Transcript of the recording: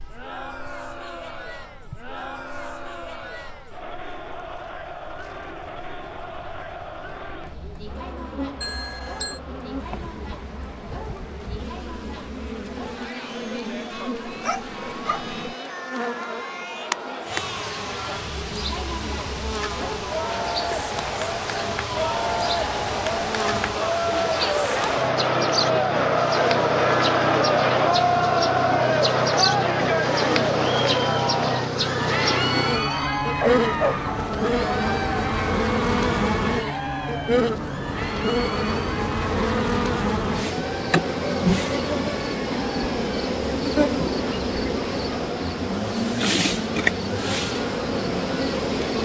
(no speech)